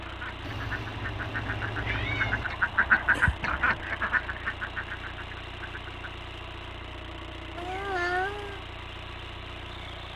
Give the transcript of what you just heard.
(no speech)